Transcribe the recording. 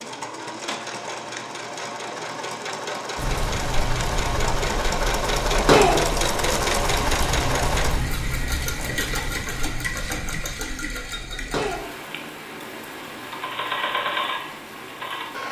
(no speech)